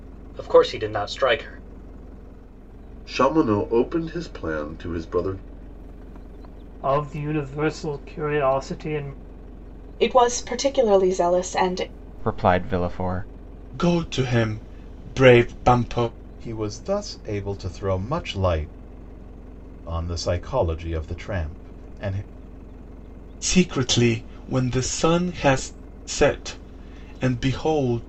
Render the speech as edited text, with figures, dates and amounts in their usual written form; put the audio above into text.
Of course he did not strike her. Chaumonot opened his plan to his brother. Of the universal curiosity and... It was particularly zealous and... replied Villefort. Go to him, brave Bampo. He was thus able to throw much light on the psychology of the tramp, and secretly, when the sun has set, and behold,